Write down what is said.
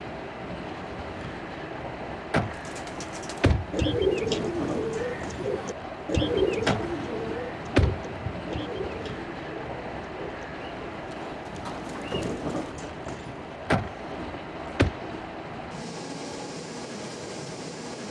(no speech)